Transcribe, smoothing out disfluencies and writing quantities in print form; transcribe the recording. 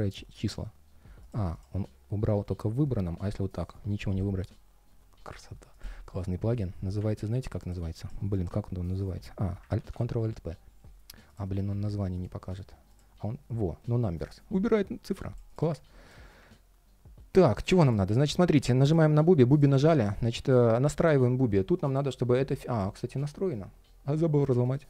числа. Он убрал только в выбранном, а если вот так, ничего не выбрать? Красота. Классный плагин. Называется, знаете, как называется? Блин, как он называется? Ctrl-Alt-P. Блин, он название не покажет. No numbers. Убирает цифра. Класс. Так, чего нам надо? Значит, смотрите, нажимаем на Буби, Буби нажали, значит, настраиваем Буби. Тут нам надо, чтобы это... кстати, настроено. Забыл разломать.